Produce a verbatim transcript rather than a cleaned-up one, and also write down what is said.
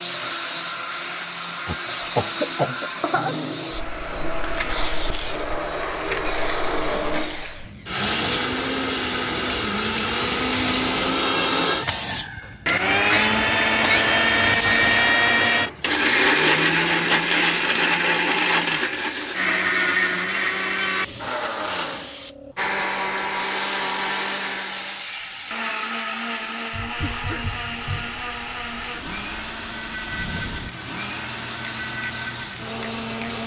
(no speech)